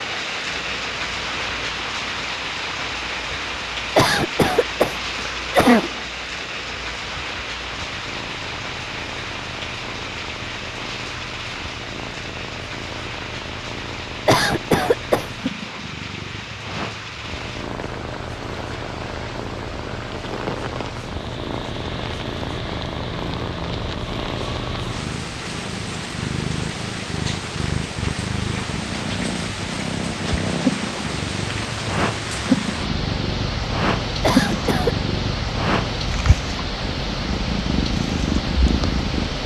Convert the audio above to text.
(no speech)